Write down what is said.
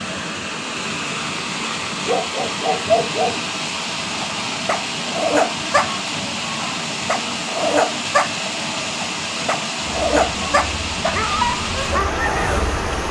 (no speech)